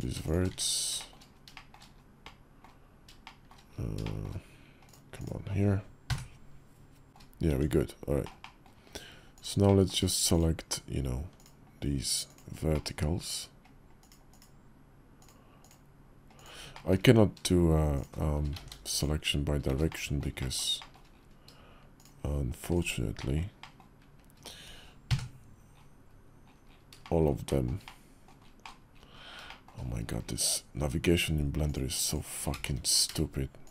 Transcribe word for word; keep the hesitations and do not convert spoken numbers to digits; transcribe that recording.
these verts. Uh, come on here. Yeah, we're good. All right. So now let's just select, you know, these verticals. I cannot do a um, selection by direction because, unfortunately, all of them. Oh my god, this navigation in Blender is so fucking stupid.